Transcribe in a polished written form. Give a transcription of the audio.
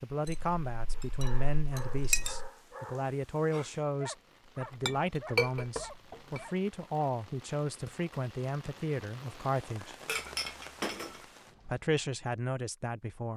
the bloody combats between men and beasts, the gladiatorial shows that delighted the Romans, were free to all who chose to frequent the amphitheater of Carthage. Patricius had noticed that before.